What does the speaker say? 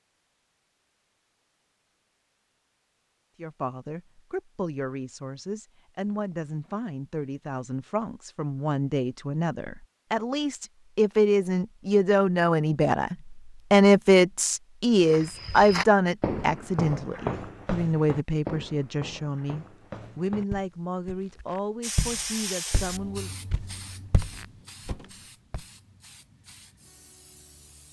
Your father, cripple your resources, and one doesn't find 30,000 francs from one day to another. At least if it isn't, you don't know any better. And if it is, I've done it accidentally. Putting away the paper she had just shown me. Women like Marguerite always foresee that someone will...